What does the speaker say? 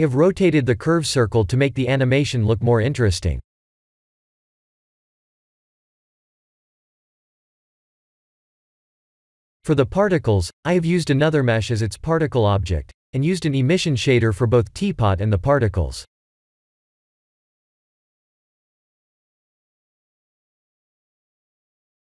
I've rotated the curve circle to make the animation look more interesting. For the particles, I have used another mesh as its particle object, and used an emission shader for both teapot and the particles.